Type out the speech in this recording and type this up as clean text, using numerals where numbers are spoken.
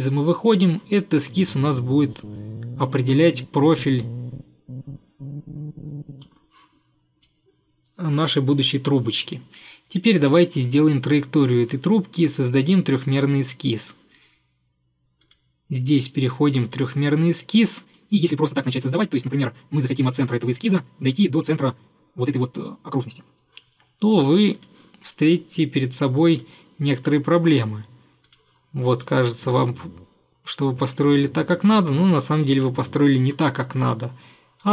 Мы выходим, этот эскиз у нас будет определять профиль нашей будущей трубочки. Теперь давайте сделаем траекторию этой трубки и создадим трехмерный эскиз. Здесь переходим в трехмерный эскиз, и если просто так начать создавать, то есть, например, мы захотим от центра этого эскиза дойти до центра вот этой вот окружности, то вы встретите перед собой некоторые проблемы. Вот кажется вам, что вы построили так, как надо, но на самом деле вы построили не так, как надо.